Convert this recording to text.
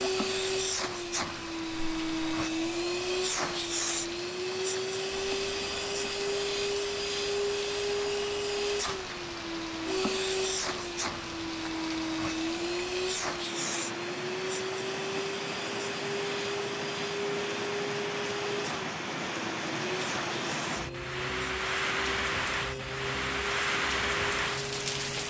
(no speech)